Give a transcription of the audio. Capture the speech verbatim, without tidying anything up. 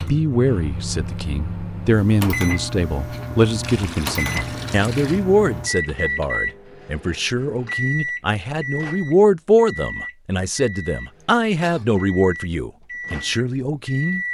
"Be wary," said the king. "There are men within the stable. Let us get at them somehow." "Now their reward," said the head bard. "And for sure, O king, I had no reward for them. And I said to them, I have no reward for you. And surely, O king,